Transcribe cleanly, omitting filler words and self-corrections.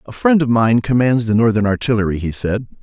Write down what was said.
"A friend of mine commands the Northern Artillery," he said.